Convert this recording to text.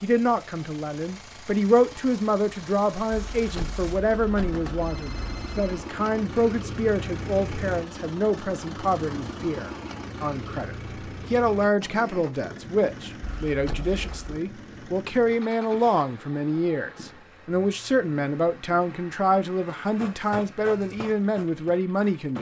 He did not come to London, but he wrote to his mother to draw upon his agent for whatever money was wanted, so that his kind, broken-spirited old parents had no present poverty to fear. On credit. He had a large capital of debts which, laid out judiciously, will carry a man along for many years, and on which certain men about town contrive to live 100 times better than even men with ready money can do.